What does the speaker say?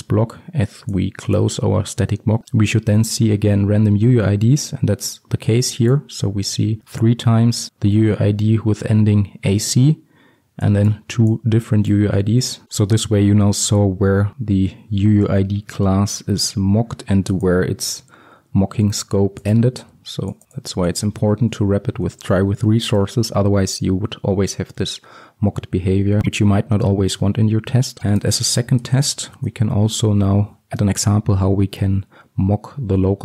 block as we close our static mock. We should then see again random UUIDs, and that's the case here. So we see 3 times the UUID with ending AC and then 2 different UUIDs. So this way you now saw where the UUID class is mocked and where its mocking scope ended. So that's why it's important to wrap it with try with resources. Otherwise you would always have this mocked behavior, which you might not always want in your test. And as a second test, we can also now add an example how we can mock the local